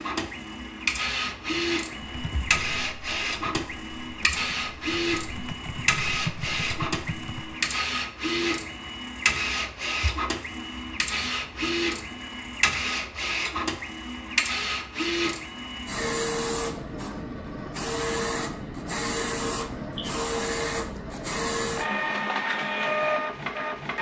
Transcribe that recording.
(no speech)